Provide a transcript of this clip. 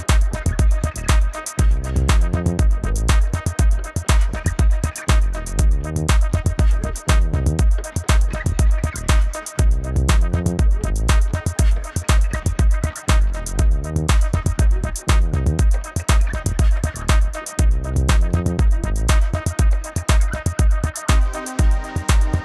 (no speech)